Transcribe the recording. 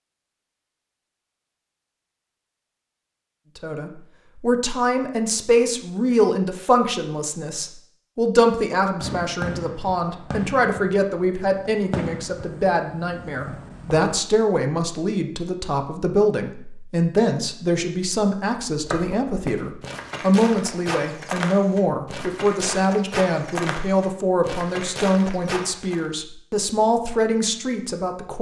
Toda. Were time and space real into functionlessness? We'll dump the Atom Smasher into the pond and try to forget that we've had anything except a bad nightmare. That stairway must lead to the top of the building, and thence there should be some access to the amphitheater. A moment's leeway, and no more, before the savage band would impale the four upon their stone-pointed spears. The small threading streets about the